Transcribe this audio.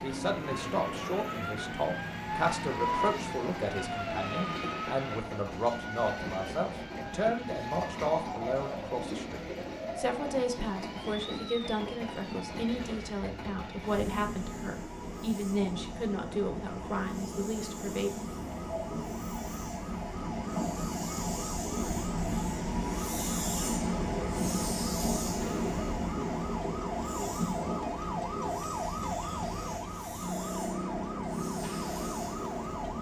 He suddenly stopped short in his talk, cast a reproachful look at his companion, and with an abrupt nod to myself, turned and marched off alone across the street. Several days passed before she could give Duncan and Freckles any detailed account of what had happened to her. Even then, she could not do it without crying as the least of her baby.